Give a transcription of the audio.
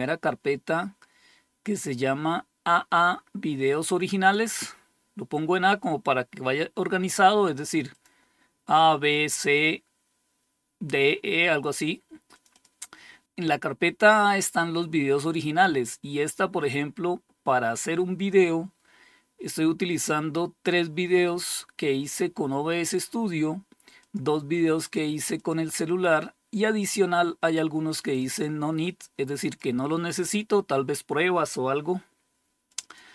primera carpeta que se llama AA videos originales. Lo pongo en A como para que vaya organizado, es decir, A, B, C, D, E, algo así. En la carpeta A están los videos originales y esta, por ejemplo, para hacer un video estoy utilizando 3 videos que hice con OBS Studio, 2 videos que hice con el celular y adicional hay algunos que hice no need, es decir que no los necesito, tal vez pruebas o algo.